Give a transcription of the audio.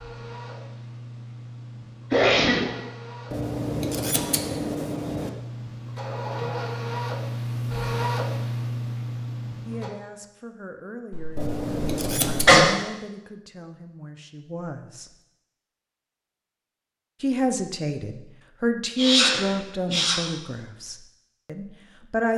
He had asked for her earlier, but nobody could tell him where she was. She hesitated. Her tears dropped on the photographs. But I